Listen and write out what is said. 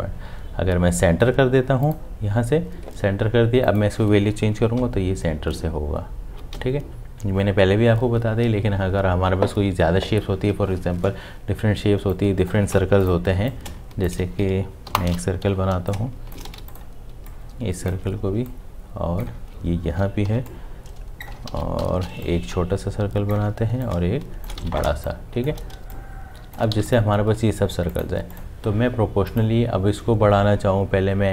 अगर मैं सेंटर कर देता हूँ, यहाँ से सेंटर कर दिया, अब मैं इसको वैल्यू चेंज करूँगा तो ये सेंटर से होगा। ठीक है, मैंने पहले भी आपको बता दी, लेकिन अगर हमारे पास कोई ज़्यादा शेप्स होती है, फॉर एग्जांपल डिफरेंट शेप्स होती है, डिफरेंट सर्कल्स होते हैं, जैसे कि मैं एक सर्कल बनाता हूँ, इस सर्कल को भी, और ये यहाँ भी है, और एक छोटा सा सर्कल बनाते हैं और एक बड़ा सा। ठीक है, अब जैसे हमारे पास ये सब सर्कल्स हैं, तो मैं प्रोपोर्शनली अब इसको बढ़ाना चाहूँ, पहले मैं